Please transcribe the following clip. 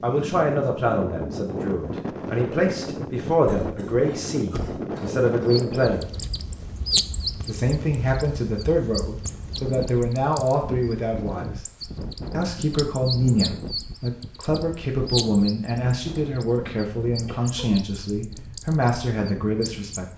"I will try another plan on them," said the Druid, and he placed before them a grey sea instead of a green plain. The same thing happened to the third rogue, so that they were now all three without wives. The housekeeper called Nina, a clever, capable woman, and as she did her work carefully and conscientiously, her master had the greatest respect for her.